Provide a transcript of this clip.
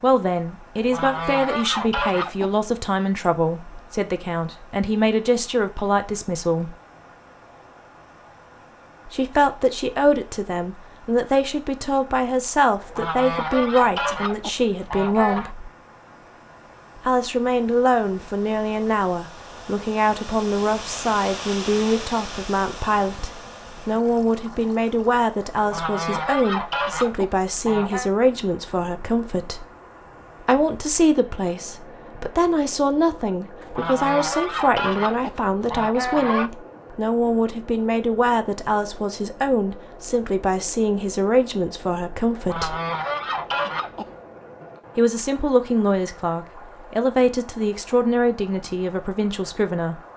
"Well then, it is but fair that you should be paid for your loss of time and trouble," said the Count, and he made a gesture of polite dismissal. She felt that she owed it to them, and that they should be told by herself that they had been right and that she had been wrong. Alice remained alone for nearly an hour, looking out upon the rough sides and gloomy top of Mount Pilot. No one would have been made aware that Alice was his own, simply by seeing his arrangements for her comfort. "I want to see the place, but then I saw nothing, because I was so frightened when I found that I was winning." No one would have been made aware that Alice was his own, simply by seeing his arrangements for her comfort. He was a simple-looking lawyer's clerk, elevated to the extraordinary dignity of a provincial scrivener.